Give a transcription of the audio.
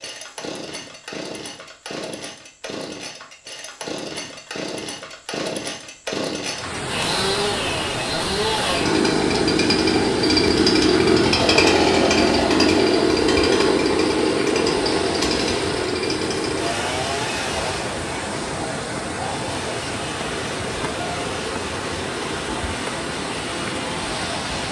(no speech)